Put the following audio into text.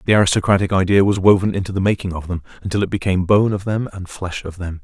The aristocratic idea was woven into the making of them, until it became bone of them and flesh of them.